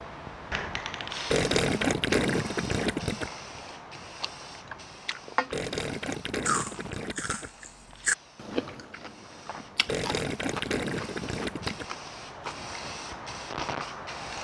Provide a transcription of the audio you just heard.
(no speech)